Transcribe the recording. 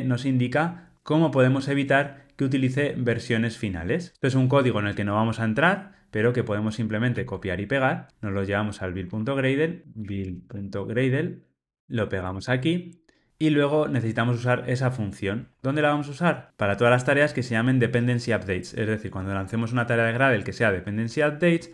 nos indica cómo podemos evitar que utilice versiones finales. Esto es un código en el que no vamos a entrar, pero que podemos simplemente copiar y pegar. Nos lo llevamos al build.gradle, lo pegamos aquí y luego necesitamos usar esa función. ¿Dónde la vamos a usar? Para todas las tareas que se llamen dependency updates, es decir, cuando lancemos una tarea de Gradle que sea dependency updates,